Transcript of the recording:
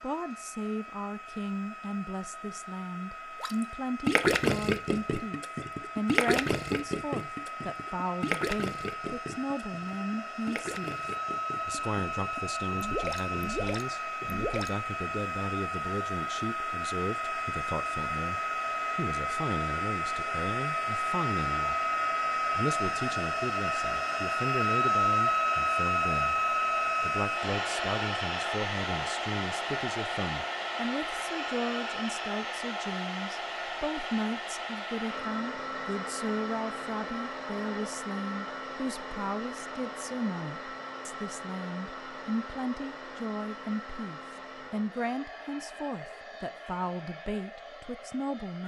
God save our King, and bless this land in plenty, joy, and peace, and grant henceforth that foul debate its noblemen may cease. The squire dropped the stones which he had in his hands, and looking back at the dead body of the belligerent sheep, observed, with a thoughtful air, "He was a fine animal, Mr. Crane, a fine animal. And this will teach him a good lesson." The offender made a bound and fell dead, the black blood spouting from his forehead in a stream as thick as your thumb. And with Sir George and stout Sir James, both knights of good account, good Sir Ralph Robbie there was slain, whose prowess did surmount this land in plenty, joy, and peace, and grant henceforth that foul debate twixt noblemen